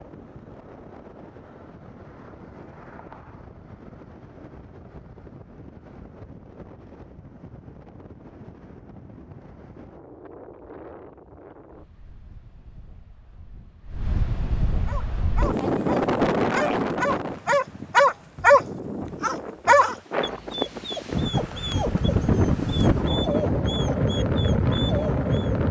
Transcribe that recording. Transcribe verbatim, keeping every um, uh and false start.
(no speech)